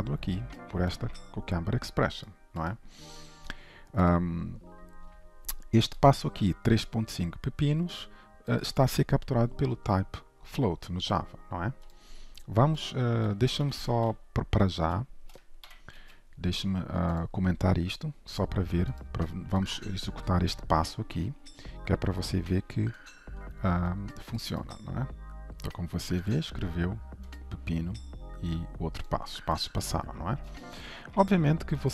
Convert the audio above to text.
aqui por esta Cucumber Expression, não é? Este passo aqui, 3.5 pepinos, está a ser capturado pelo type float no Java, não é? Deixa-me só para já, deixa-me comentar isto, só para ver, vamos executar este passo aqui, que é para você ver que funciona, não é? Então, como você vê, escreveu pepino e outro passo, os passos passaram, não é? Obviamente que você